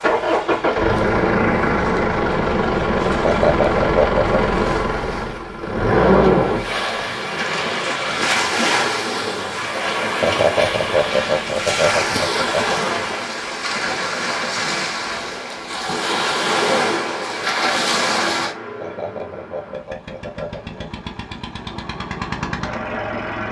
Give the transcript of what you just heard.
(no speech)